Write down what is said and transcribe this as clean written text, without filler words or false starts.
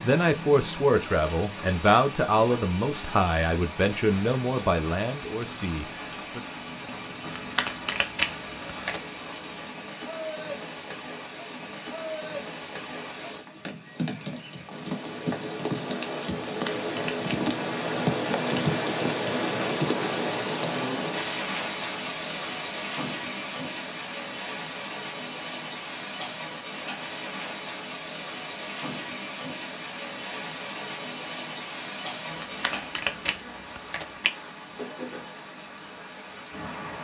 Then I forswore travel, and vowed to Allah the Most High I would venture no more by land or sea.